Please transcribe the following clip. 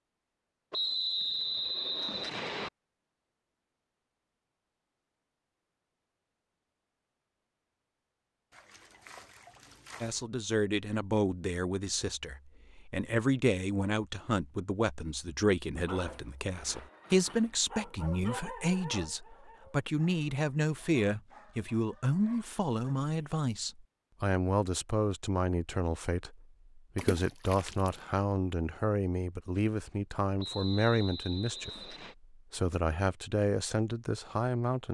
Castle deserted and abode there with his sister, and every day went out to hunt with the weapons the Draken had left in the castle. He has been expecting you for ages, but you need have no fear if you will only follow my advice. I am well disposed to mine eternal fate, because it doth not hound and hurry me, but leaveth me time for merriment and mischief, so that I have today ascended this high mountain